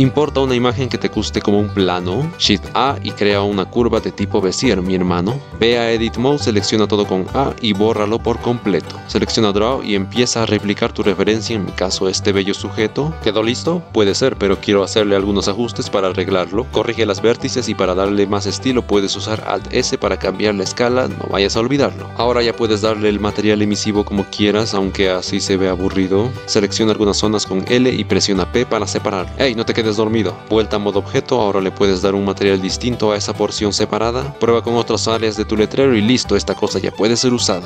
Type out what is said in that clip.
Importa una imagen que te guste como un plano. Shift A y crea una curva de tipo Bezier, mi hermano. Ve a Edit Mode, selecciona todo con A y bórralo por completo. Selecciona Draw y empieza a replicar tu referencia, en mi caso este bello sujeto. ¿Quedó listo? Puede ser, pero quiero hacerle algunos ajustes para arreglarlo. Corrige las vértices y para darle más estilo puedes usar Alt S para cambiar la escala, no vayas a olvidarlo. Ahora ya puedes darle el material emisivo como quieras, aunque así se ve aburrido. Selecciona algunas zonas con L y presiona P para separar. ¡Ey! No te quedes dormido. Vuelta a modo objeto, ahora le puedes dar un material distinto a esa porción separada. Prueba con otras áreas de tu letrero y listo, esta cosa ya puede ser usada.